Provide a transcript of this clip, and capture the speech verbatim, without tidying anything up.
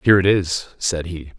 "Here it is," said he.